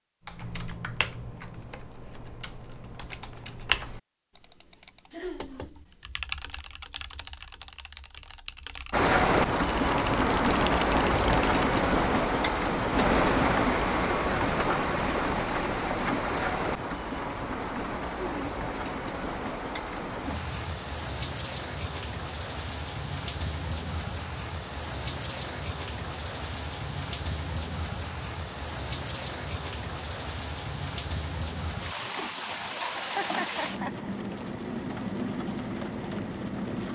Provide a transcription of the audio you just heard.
(no speech)